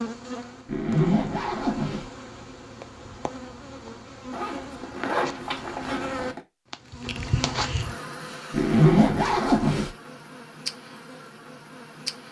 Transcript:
(no speech)